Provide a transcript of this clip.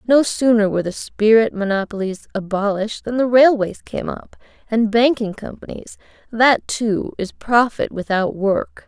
No sooner were the spirit monopolies abolished than the railways came up, and banking companies. That, too, is profit without work.